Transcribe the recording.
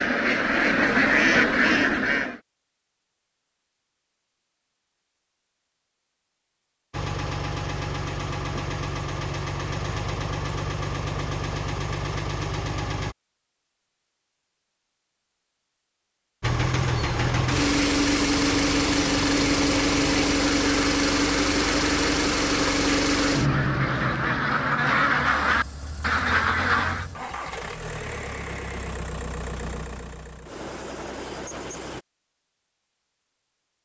(no speech)